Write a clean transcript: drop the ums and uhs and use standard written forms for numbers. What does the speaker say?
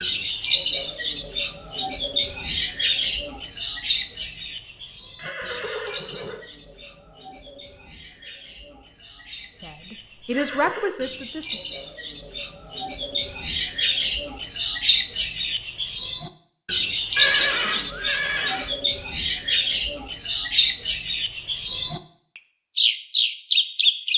Ted, it is requisite that this